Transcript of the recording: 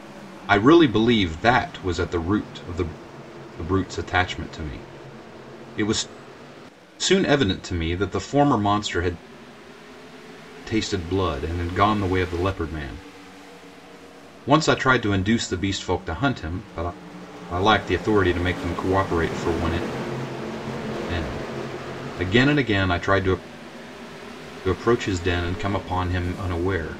I really believe that was at the root of the brute's attachment to me. It was soon evident to me that the former monster had tasted blood and had gone the way of the leopard man. Once I tried to induce the beast folk to hunt him, but I lacked the authority to make them cooperate for one end. Again and again I tried to approach his den and come upon him unaware.